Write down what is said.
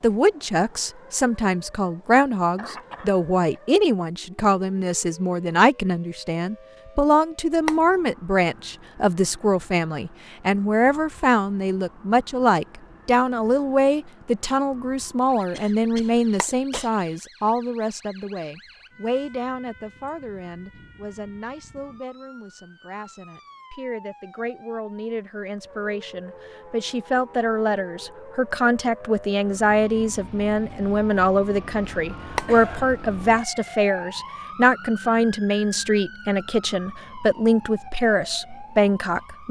The woodchucks, sometimes called groundhogs, though why anyone should call them this is more than I can understand, belong to the marmot branch of the squirrel family, and wherever found they look much alike. Down a little way, the tunnel grew smaller and then remained the same size all the rest of the way. Way down at the farther end was a nice little bedroom with some grass in it. It appeared that the great world needed her inspiration, but she felt that her letters, her contact with the anxieties of men and women all over the country, were a part of vast affairs, not confined to Main Street and a kitchen, but linked with Paris, Bangkok,